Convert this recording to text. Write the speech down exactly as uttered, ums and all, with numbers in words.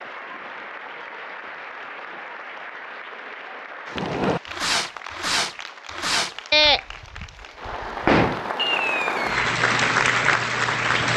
(no speech)